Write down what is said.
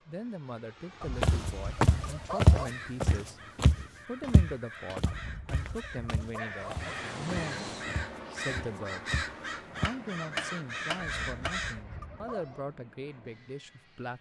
Then the mother took the little boy and chopped him in pieces, put him into the pot and cooked him in vinegar. "No," said the bird, "I do not sing twice for nothing." Mother brought a great big dish of black